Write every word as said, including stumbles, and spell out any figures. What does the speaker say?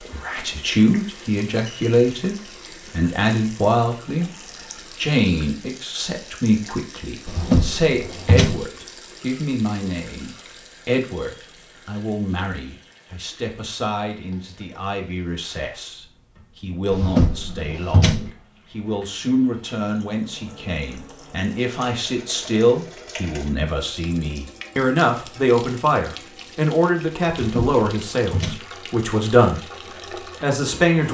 "Gratitude!" he ejaculated, and added wildly, "Jane, accept me quickly. Say, Edward, give me my name. Edward, I will marry you." I step aside into the ivy recess. He will not stay long. He will soon return whence he came, and if I sit still, he will never see me. Near enough, they opened fire, and ordered the captain to lower his sails, which was done. As the Spaniards